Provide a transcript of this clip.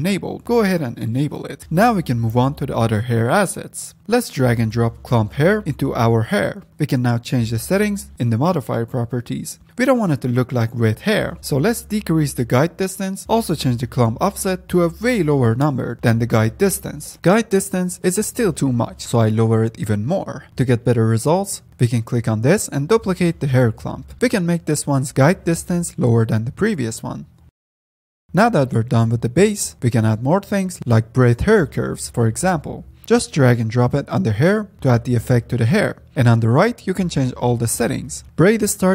enabled. Go ahead and enable it. Now we can move on to the other hair assets. Let's drag and drop clump hair into our hair. We can now change the settings in the modifier properties. We don't want it to look like wet hair, so let's decrease the guide distance. Also change the clump offset to a way lower number than the guide distance. Guide distance is still too much, so I lower it even more. To get better results, we can click on this and duplicate the hair clump. We can make this one's guide distance lower than the previous one. Now that we're done with the base, we can add more things like braid hair curves, for example. Just drag and drop it on the hair to add the effect to the hair. And on the right, you can change all the settings. Braid start